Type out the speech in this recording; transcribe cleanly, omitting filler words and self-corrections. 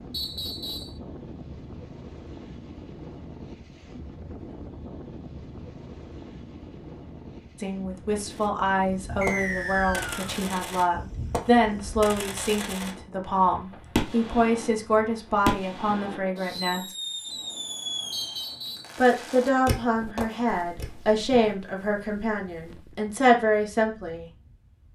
With wistful eyes over the world which he had loved, then slowly sinking to the palm, he poised his gorgeous body upon the fragrant nest. But the dove hung her head, ashamed of her companion, and said very simply,